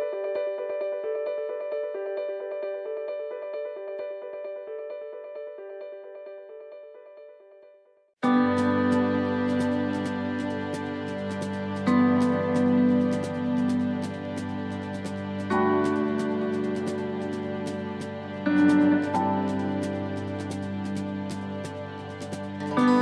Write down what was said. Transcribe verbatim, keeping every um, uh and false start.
(no speech)